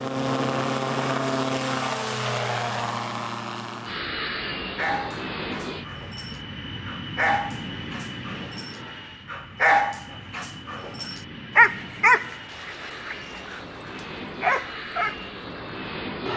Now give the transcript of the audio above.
(no speech)